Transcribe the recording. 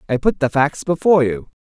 I put the facts before you.